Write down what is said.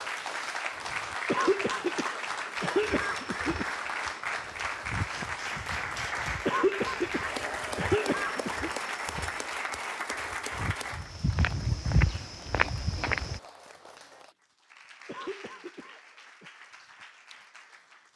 (no speech)